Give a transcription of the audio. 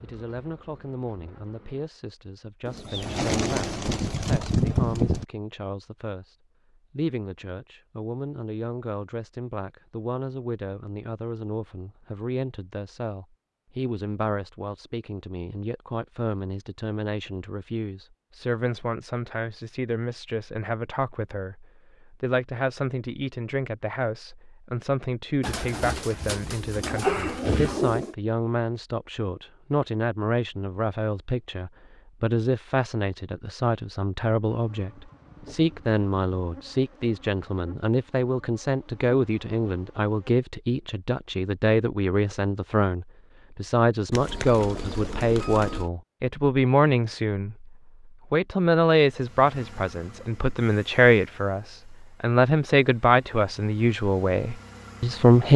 It is 11 o'clock in the morning, and the Pierce sisters have just finished going back with success with the armies of King Charles I. Leaving the church, a woman and a young girl dressed in black, the one as a widow and the other as an orphan, have re-entered their cell. He was embarrassed while speaking to me, and yet quite firm in his determination to refuse. Servants want sometimes to see their mistress and have a talk with her. They like to have something to eat and drink at the house, and something too to take back with them into the country. At this sight the young man stopped short, not in admiration of Raphael's picture, but as if fascinated at the sight of some terrible object. "Seek then, my lord, seek these gentlemen, and if they will consent to go with you to England, I will give to each a duchy the day that we reascend the throne, besides as much gold as would pave Whitehall." "It will be morning soon. Wait till Menelaus has brought his presents, and put them in the chariot for us, and let him say good-bye to us in the usual way." "It is from him